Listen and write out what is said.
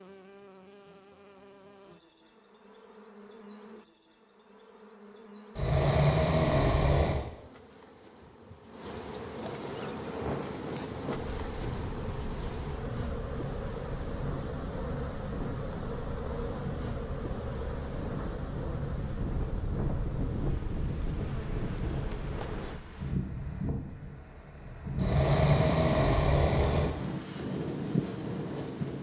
(no speech)